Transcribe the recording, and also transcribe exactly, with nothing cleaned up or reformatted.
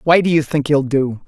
Why do you think he'll do?